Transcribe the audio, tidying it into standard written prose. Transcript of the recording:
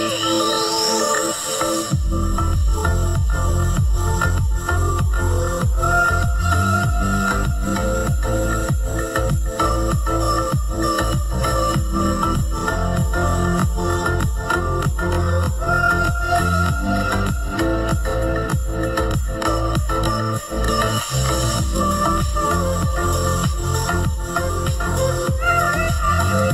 (no speech)